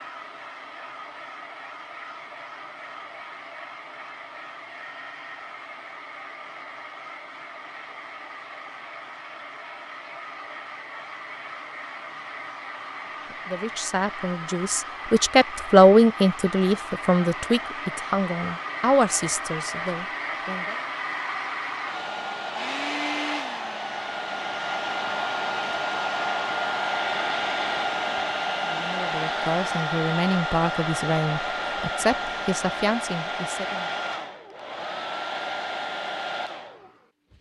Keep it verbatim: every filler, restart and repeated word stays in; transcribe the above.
The rich sap or juice, which kept flowing into the leaf from the twig it hung on. Our sisters, though, when they cars and the remaining part of his reign, except his affiancing is second.